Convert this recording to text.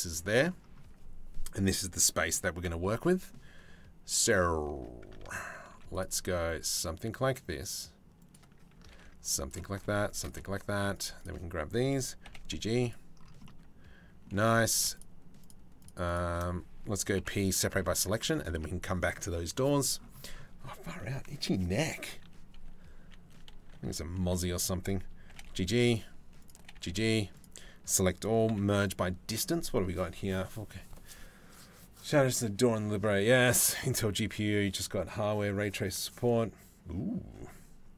is there. And this is the space that we're going to work with. So let's go something like this. Something like that. Something like that. Then we can grab these. GG. Nice. Let's go P, separate by selection, and then we can come back to those doors. Oh, far out. Itchy neck. I think it's a mozzie or something. GG. GG. Select all. Merge by distance. What have we got here? Okay. Shadows to the door and liberate. Yes. Intel GPU. You just got hardware ray trace support. Ooh.